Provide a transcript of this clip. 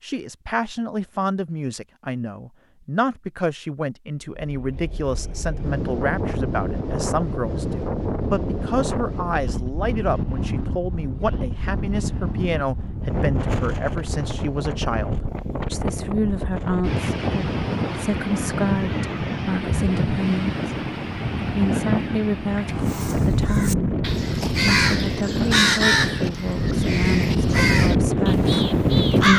She is passionately fond of music, I know, not because she went into any ridiculous sentimental raptures about it, as some girls do, but because her eyes lighted up when she told me what a happiness her piano had been to her ever since she was a child. It's this rule of her aunt's, her circumscribed Marcus independence, had been sadly rebellious at the time, and she had doubly enjoyed the free walks around its overall space, and